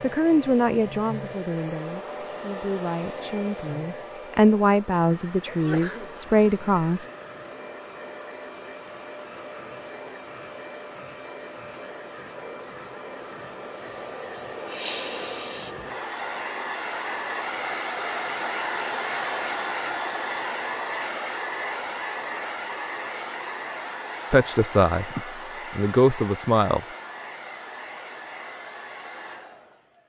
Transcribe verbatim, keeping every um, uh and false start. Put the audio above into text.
The curtains were not yet drawn before the windows, the blue light shone through, and the white boughs of the trees sprayed across. Fetched a sigh, and the ghost of a smile